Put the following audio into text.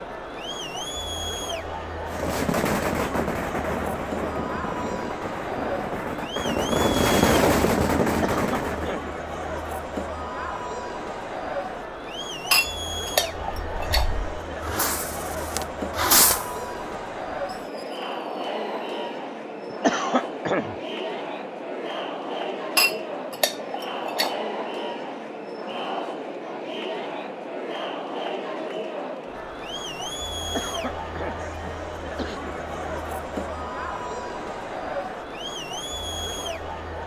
(no speech)